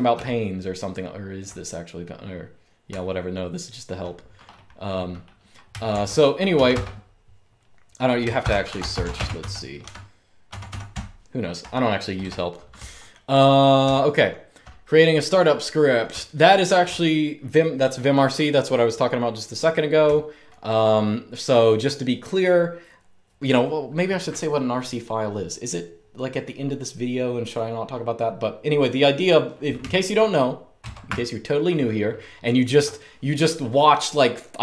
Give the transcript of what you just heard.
about pains or something, or is this actually, or yeah, whatever. No, this is just to help. So anyway, I don't know, you have to actually search. Let's see. Who knows? I don't actually use help. Okay. Creating a startup script. That is actually that's vimrc. That's what I was talking about just a second ago. So just to be clear, you know, well, maybe I should say what an RC file is. Is it like at the end of this video, and should I not talk about that? But anyway, the idea, in case you don't know, in case you're totally new here, and you just watched like